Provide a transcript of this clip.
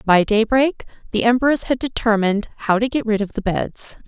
By daybreak, the emperors had determined how to get rid of the beds.